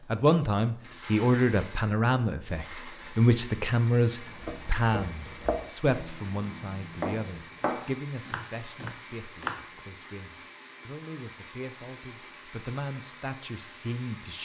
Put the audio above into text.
At one time, he ordered a panorama effect, in which the cameras panned, swept from one side to the other, giving a succession of faces at close range. Not only was the face altered, but the man's stature seemed to